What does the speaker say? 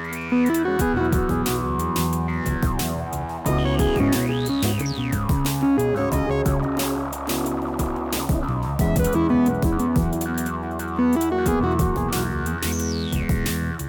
(no speech)